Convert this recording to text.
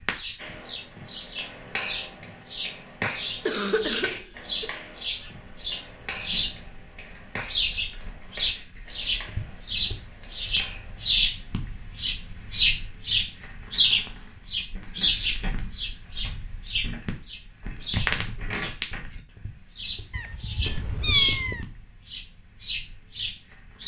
(no speech)